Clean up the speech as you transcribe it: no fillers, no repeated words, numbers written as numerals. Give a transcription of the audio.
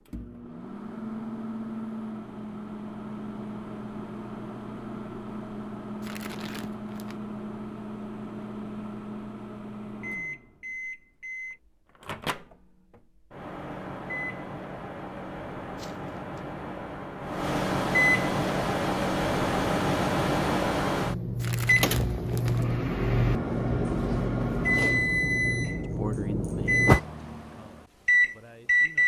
Bordering the lane. But I do not